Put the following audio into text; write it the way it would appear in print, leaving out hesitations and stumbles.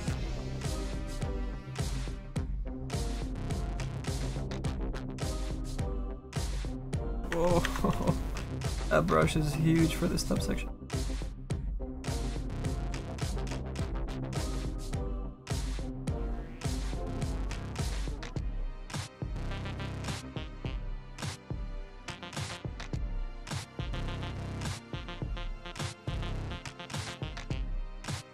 Whoa, that brush is huge for this stub section.